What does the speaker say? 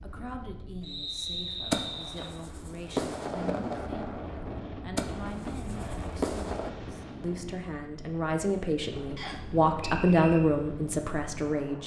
A crowded inn is safer because they're more gracious and my men have experience. Loosed her hand and, rising impatiently, walked up and down the room in suppressed rage.